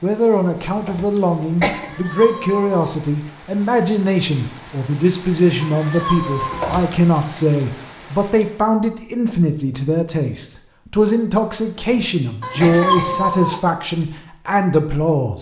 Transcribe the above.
whether on account of the longing, the great curiosity, imagination, or the disposition of the people, I cannot say, but they found it infinitely to their taste. 'Twas intoxication of joy, satisfaction, and applause.